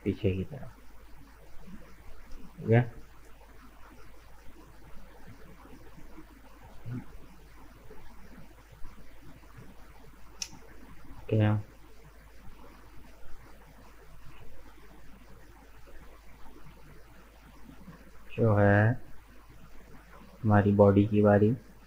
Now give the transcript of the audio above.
PC kita. Ya. Oke ya. जो है हमारी बॉडी की बारी